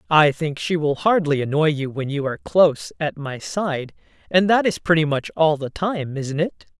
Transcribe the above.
I think she will hardly annoy you when you are close at my side, and that is pretty much all the time, isn't it?